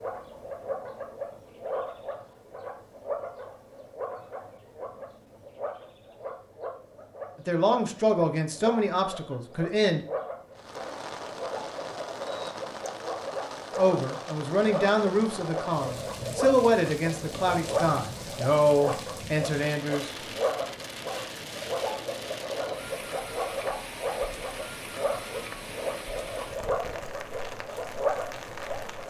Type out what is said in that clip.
But their long struggle against so many obstacles could end over and was running down the roofs of the colony, silhouetted against the cloudy sky. No, answered Andrews.